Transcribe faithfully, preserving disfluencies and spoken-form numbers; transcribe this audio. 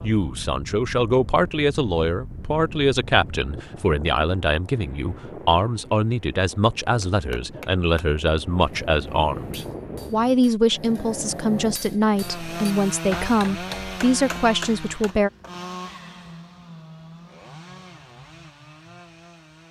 You, Sancho, shall go partly as a lawyer, partly as a captain, for in the island I am giving you, arms are needed as much as letters, and letters as much as arms. Why these wish impulses come just at night, and whence they come, these are questions which will bear